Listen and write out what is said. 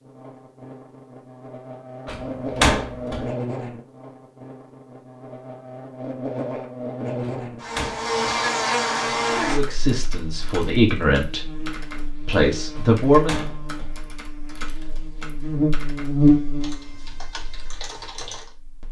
Existence for the ignorant place. The woman